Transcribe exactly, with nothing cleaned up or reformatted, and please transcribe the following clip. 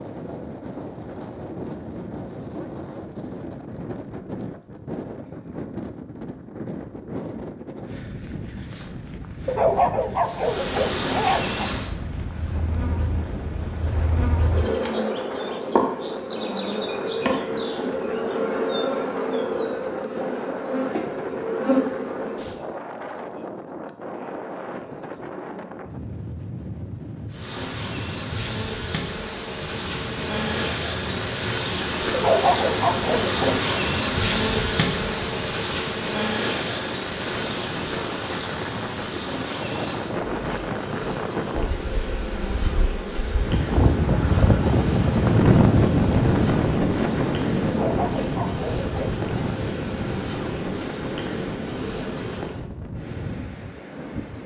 (no speech)